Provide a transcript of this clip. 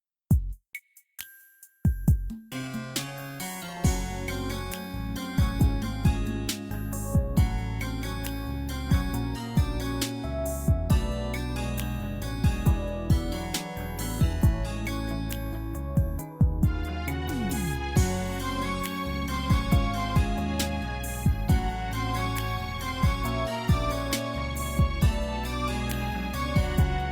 (no speech)